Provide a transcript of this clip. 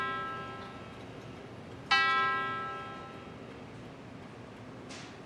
(no speech)